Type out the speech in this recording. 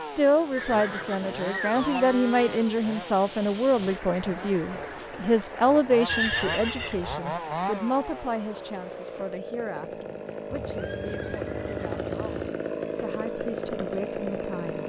"Still," replied the senator, "granting that he might injure himself in a worldly point of view, his elevation through education would multiply his chances for the hereafter, which is the important bit after all. The high priesthood away from the times.